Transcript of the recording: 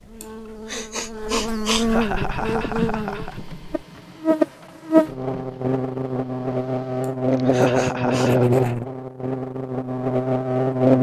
(no speech)